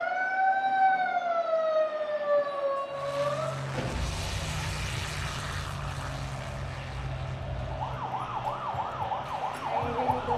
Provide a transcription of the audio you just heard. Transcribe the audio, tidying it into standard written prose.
(no speech)